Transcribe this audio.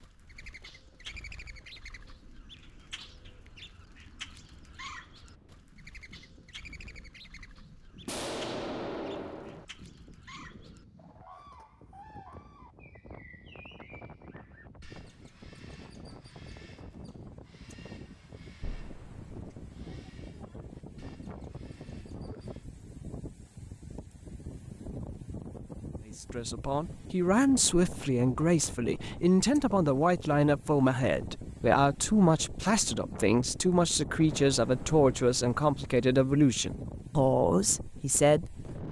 Dress upon, he ran swiftly and gracefully, intent upon the white line of foam ahead. There are too much plastered up things, too much the creatures of a tortuous and complicated evolution. Pause, he said.